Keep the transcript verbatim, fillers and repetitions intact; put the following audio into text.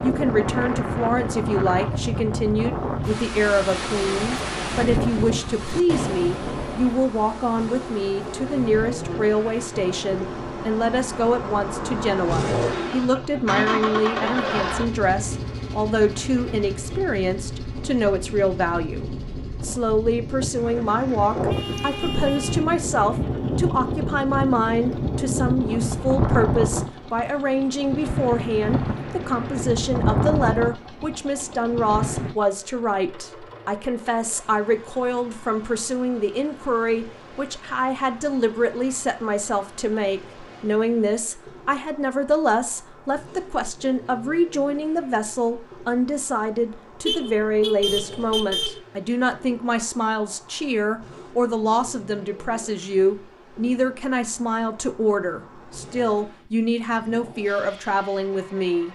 You can return to Florence if you like, she continued, with the air of a queen. But if you wish to please me, you will walk on with me to the nearest railway station, and let us go at once to Genoa. He looked admiringly at her handsome dress, although too inexperienced to know its real value. Slowly pursuing my walk, I proposed to myself to occupy my mind to some useful purpose by arranging beforehand the composition of the letter which Miss Dunross was to write. I confess I recoiled from pursuing the inquiry which I had deliberately set myself to make. Knowing this, I had nevertheless left the question of rejoining the vessel undecided to the very latest moment. I do not think my smiles cheer, or the loss of them depresses you. Neither can I smile to order. Still, you need have no fear of traveling with me.